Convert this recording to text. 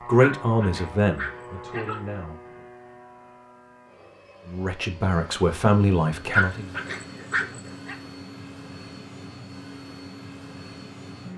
Great armies of then are toiling now in wretched barracks where family life cannot exist.